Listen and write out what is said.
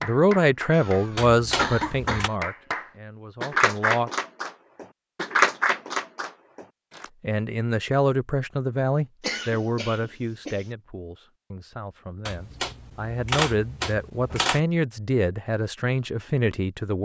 The road I travelled was but faintly marked, and was often lost, and in the shallow depression of the valley there were but a few stagnant pools. South from thence, I had noted that what the Spaniards did had a strange affinity to the